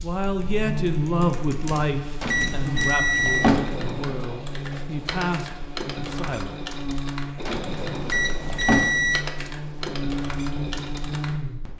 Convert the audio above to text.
While yet in love with life and rapturous with the world, he passed into silence.